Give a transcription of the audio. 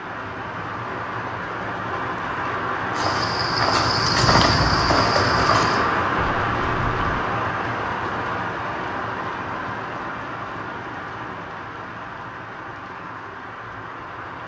(no speech)